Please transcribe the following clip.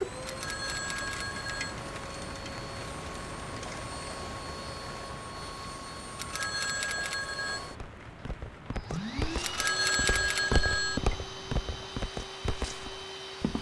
(no speech)